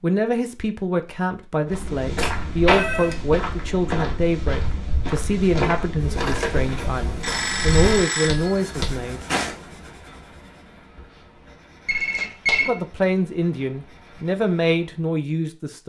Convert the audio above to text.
Whenever his people were camped by this lake, the old folk waked the children at daybreak to see the inhabitants of this strange island, and always when a noise was made. But the Plains Indian never made nor used the stone.